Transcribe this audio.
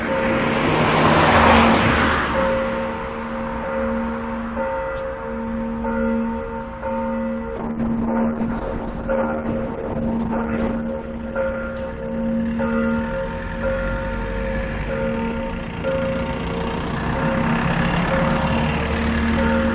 (no speech)